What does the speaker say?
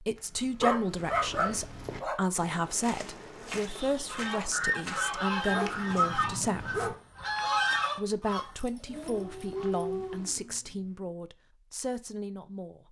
Its two general directions, as I have said, were first from west to east and then from north to south. It was about 24 feet long and 16 broad, certainly not more.